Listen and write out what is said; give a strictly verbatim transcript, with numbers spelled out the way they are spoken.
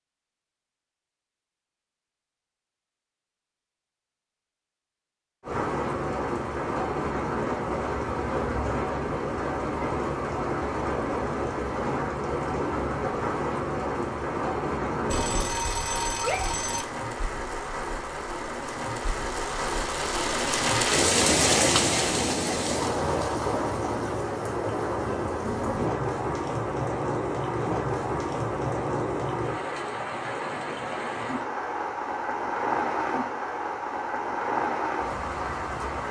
(no speech)